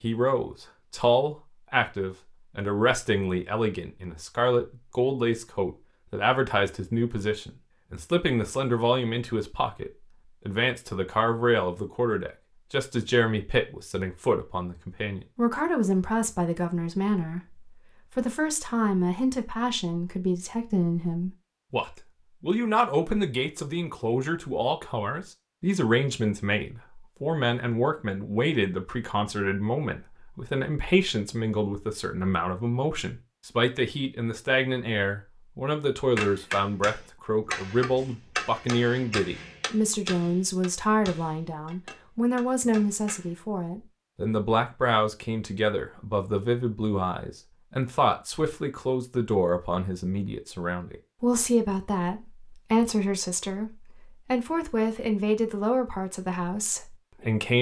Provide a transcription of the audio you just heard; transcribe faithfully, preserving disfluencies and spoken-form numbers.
He rose, tall, active, and arrestingly elegant in a scarlet, gold-laced coat that advertised his new position, and slipping the slender volume into his pocket, advanced to the carved rail of the quarterdeck, just as Jeremy Pitt was setting foot upon the companion. Ricardo was impressed by the governor's manner. For the first time, a hint of passion could be detected in him. What? Will you not open the gates of the enclosure to all comers? These arrangements made, foremen and workmen waited the preconcerted moment, with an impatience mingled with a certain amount of emotion. Despite the heat and the stagnant air, one of the toilers found breath to croak a ribald, buccaneering ditty. Mister Jones was tired of lying down, when there was no necessity for it. Then the black brows came together above the vivid blue eyes, and thought swiftly closed the door upon his immediate surrounding. We'll see about that, answered her sister, and forthwith invaded the lower parts of the house, and came